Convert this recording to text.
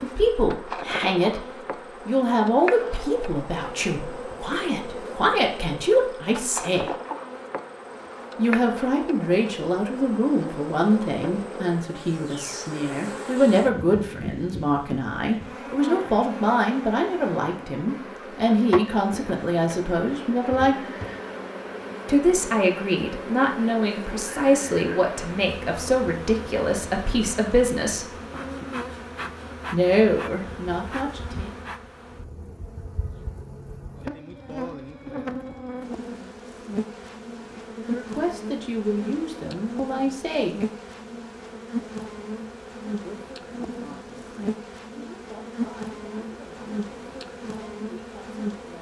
People, hang it. You'll have all the people about you. Quiet, quiet, can't you? I say. You have frightened Rachel out of the room, for one thing, answered he with a sneer. We were never good friends, Mark and I. It was no fault of mine, but I never liked him. And he, consequently, I suppose, never liked me. To this I agreed, not knowing precisely what to make of so ridiculous a piece of business. No, not much tea. Request that you will use them for my sake.